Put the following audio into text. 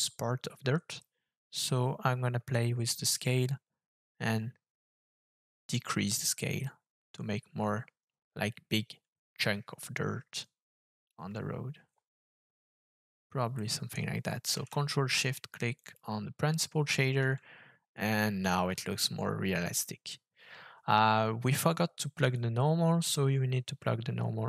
part of dirt. So I'm going to play with the scale and decrease the scale to make more like big chunk of dirt on the road. Probably something like that. So Ctrl-Shift-Click on the principled shader, and now it looks more realistic. We forgot to plug the normal, so you need to plug the normal